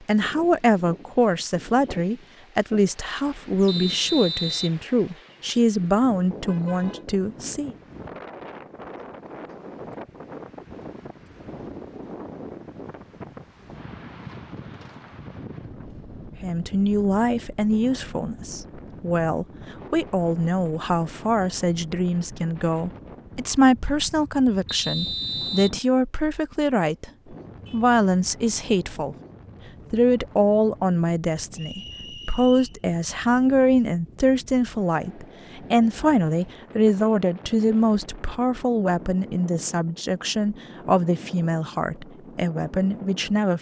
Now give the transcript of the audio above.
And however coarse the flattery, at least half will be sure to seem true. She is bound to want to see. To new life and usefulness. Well, we all know how far such dreams can go. It's my personal conviction that you're perfectly right. Violence is hateful. Threw it all on my destiny, posed as hungering and thirsting for light, and finally resorted to the most powerful weapon in the subjection of the female heart, a weapon which never